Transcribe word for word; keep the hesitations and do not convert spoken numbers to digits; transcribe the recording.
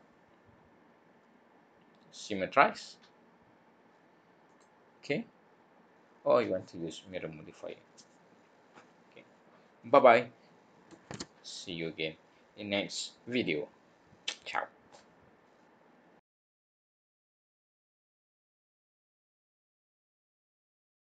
symmetrize. Okay, or you want to use mirror modifier. Okay, bye bye, see you again in next video. Ciao.